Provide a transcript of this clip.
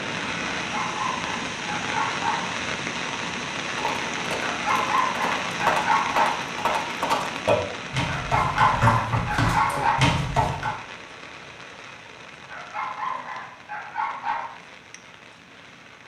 (no speech)